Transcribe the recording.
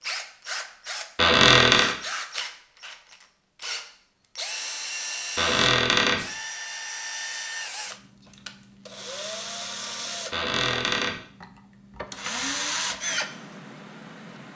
(no speech)